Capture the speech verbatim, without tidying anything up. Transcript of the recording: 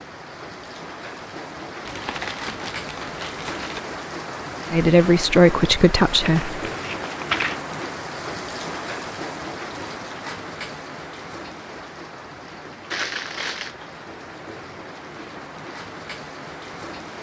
At every stroke which could touch her.